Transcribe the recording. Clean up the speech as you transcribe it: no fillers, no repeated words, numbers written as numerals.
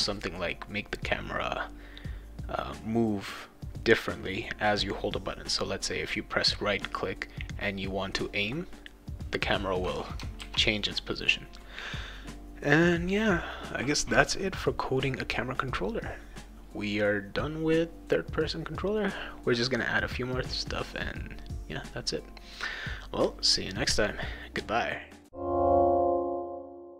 something like make the camera move differently as you hold a button. So let's say if you press right click and you want to aim, the camera will change its position. And yeah, I guess that's it for coding a camera controller. We are done with third-person controller. We're just gonna add a few more stuff, and yeah, that's it. Well, see you next time. Goodbye.